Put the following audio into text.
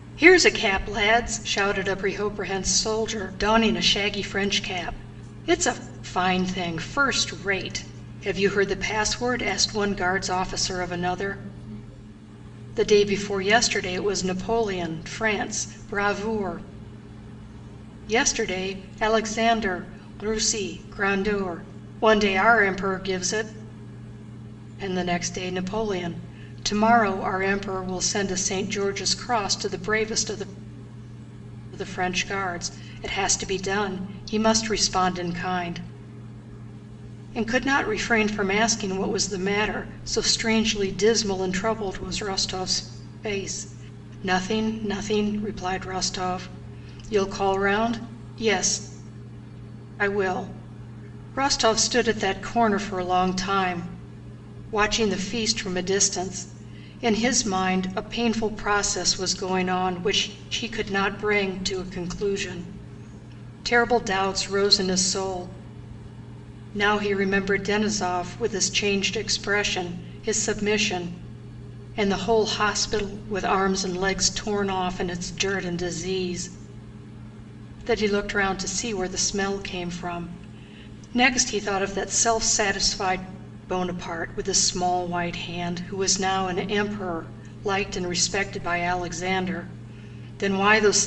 "Here's a cap, lads!" shouted a Preobrazhénsk soldier, donning a shaggy French cap. "It's a fine thing, first rate!" "Have you heard the password?" asked one Guards officer of another. "The day before yesterday it was Napoleon, France, bravoure. Yesterday Alexander, Russie, grandeur. One day our Emperor gives it, and the next day Napoleon. Tomorrow our Emperor will send a St. George's Cross to the bravest of the French Guards. It has to be done. He must respond in kind," and could not refrain from asking what was the matter, so strangely dismal and troubled was Rostóv's face. "Nothing, nothing," replied Rostóv. "You'll call round?" "Yes, I will." Rostóv stood at that corner for a long time, watching the feast from a distance. In his mind a painful process was going on which he could not bring to a conclusion. Terrible doubts rose in his soul. Now he remembered Denísov with his changed expression, his submission, and the whole hospital with arms and legs torn off and its dirt and disease. Then he looked round to see where the smell came from. Next he thought of that self-satisfied Bonaparte with his small white hand, who was now an emperor, liked and respected by Alexander. Then why those